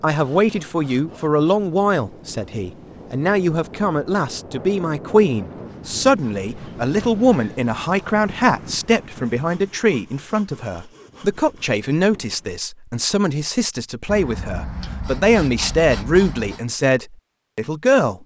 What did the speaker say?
"I have waited for you for a long while," said he, "and now you have come at last to be my queen." Suddenly a little woman in a high-crowned hat stepped from behind a tree in front of her. The cockchafer noticed this and summoned his sisters to play with her, but they only stared rudely and said, "Little girl,